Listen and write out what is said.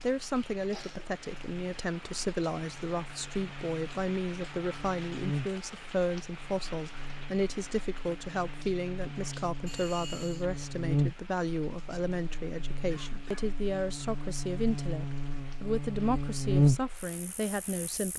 There is something a little pathetic in the attempt to civilise the rough street boy by means of the refining influence of ferns and fossils, and it is difficult to help feeling that Miss Carpenter rather overestimated the value of elementary education. It is the aristocracy of intellect, but with the democracy of suffering they had no sympathy.